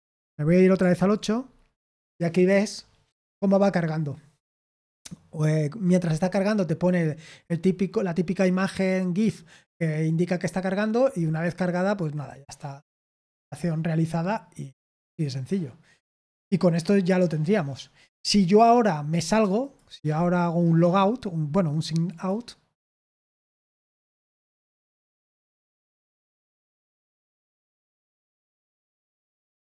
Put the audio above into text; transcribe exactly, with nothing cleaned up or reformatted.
Me voy a ir otra vez al ocho y aquí ves cómo va cargando. Pues mientras está cargando te pone el, el típico, la típica imagen GIF que indica que está cargando y una vez cargada, pues nada, ya está la acción realizada y, y es sencillo. Y con esto ya lo tendríamos. Si yo ahora me salgo, si ahora hago un logout, un, bueno, un sign out,